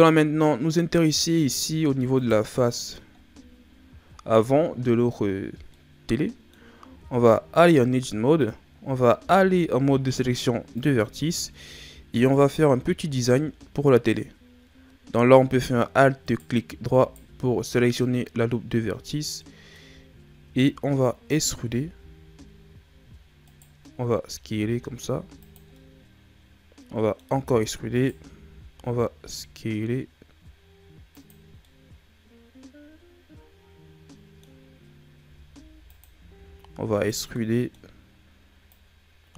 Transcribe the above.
On va maintenant nous intéresser ici au niveau de la face avant de leur télé. On va aller en Edge Mode, on va aller en mode de sélection de vertice et on va faire un petit design pour la télé. Donc là on peut faire un Alt-clic droit pour sélectionner la loupe de vertice et on va extruder. On va scaler comme ça. On va encore extruder. On va scaler. On va extruder.